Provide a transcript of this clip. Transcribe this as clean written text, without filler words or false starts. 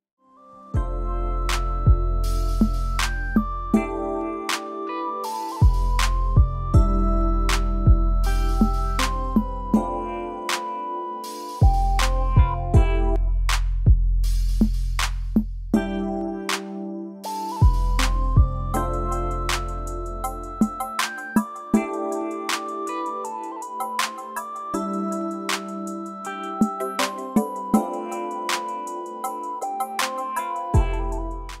(no speech)